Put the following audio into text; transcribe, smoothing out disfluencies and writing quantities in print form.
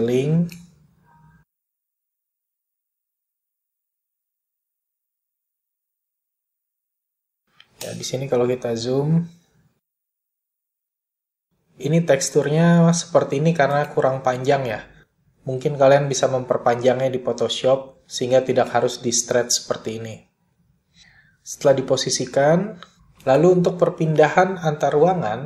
link ya. Di sini kalau kita zoom, ini teksturnya seperti ini karena kurang panjang ya. Mungkin kalian bisa memperpanjangnya di Photoshop sehingga tidak harus di stretch seperti ini. Setelah diposisikan, lalu untuk perpindahan antar ruangan,